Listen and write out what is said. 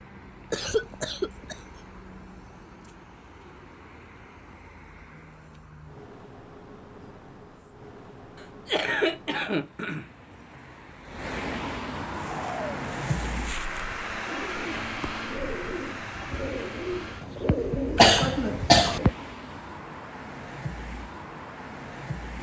(no speech)